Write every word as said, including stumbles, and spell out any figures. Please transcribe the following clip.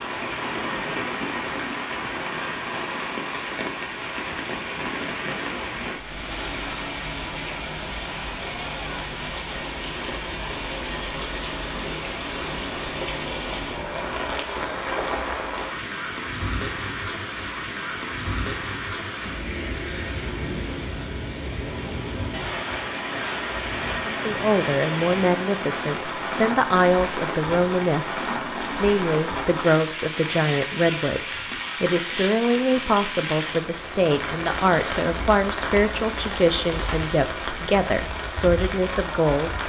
Something older and more magnificent than the Isles of the Romanesque, namely, the groves of the giant redwoods. It is thrillingly possible for the state and the art to acquire spiritual tradition and depth together. Sordidness of gold,